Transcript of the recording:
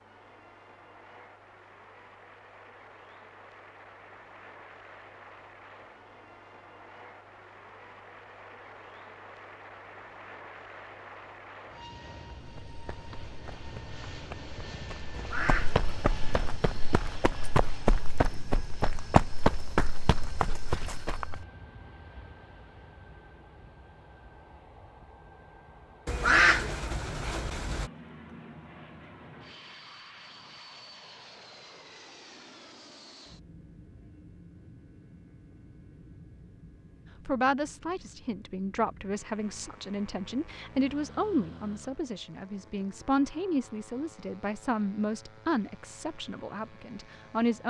forbade the slightest hint being dropped of his having such an intention, and it was only on the supposition of his being spontaneously solicited by some most unexceptionable applicant on his